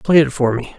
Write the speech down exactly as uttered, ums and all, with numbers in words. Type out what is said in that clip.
Play it for me.